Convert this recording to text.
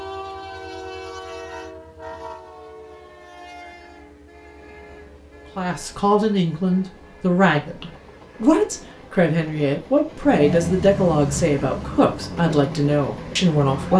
Class called in England the ragged. What? cried Henriette. What, pray, does the Decalogue say about cooks? I'd like to know. She went off well.